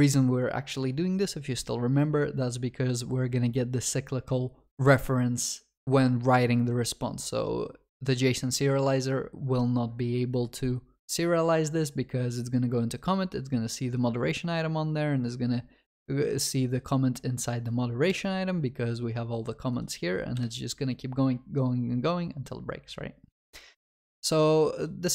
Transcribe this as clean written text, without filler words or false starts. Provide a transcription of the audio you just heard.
reason we're actually doing this, if you still remember, that's because we're going to get the cyclical reference when writing the response. So the JSON serializer will not be able to serialize this because it's going to go into comment, it's going to see the moderation item on there, and it's going to see the comment inside the moderation item because we have all the comments here, and it's just going to keep going and going until it breaks, right? So this